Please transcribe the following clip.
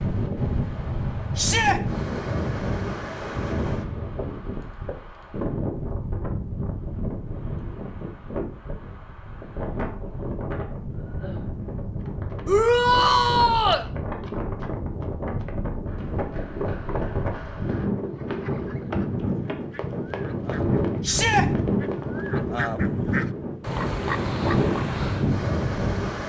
Shit! Shit!